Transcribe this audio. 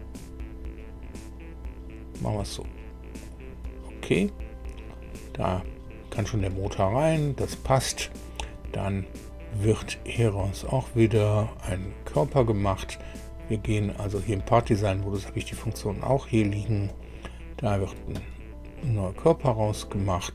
Machen wir es so. Okay. Da kann schon der Motor rein. Das passt. Dann wird hieraus auch wieder ein Körper gemacht. Wir gehen also hier im Part Design Modus, habe ich die Funktion auch hier liegen. Da wird ein neuer Körper rausgemacht.